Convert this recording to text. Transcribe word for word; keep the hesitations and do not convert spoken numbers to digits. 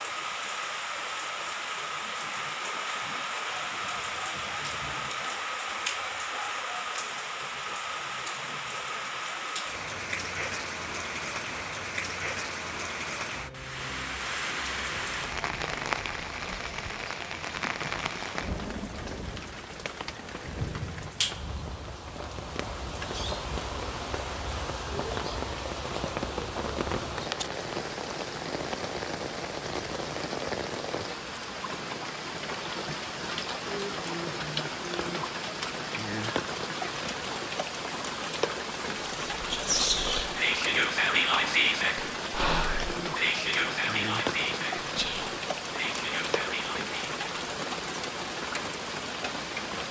(no speech)